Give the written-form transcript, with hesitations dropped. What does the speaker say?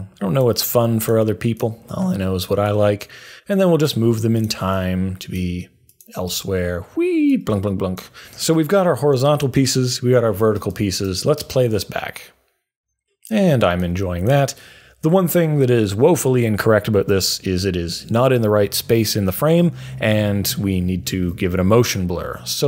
I don't know what's fun for other people. All I know is what I like. And then we'll just move them in time to be elsewhere. Whee! Blunk, blunk, blunk. So we've got our horizontal pieces. We got our vertical pieces. Let's play this back. And I'm enjoying that. The one thing that is woefully incorrect about this is it is not in the right space in the frame, and we need to give it a motion blur. So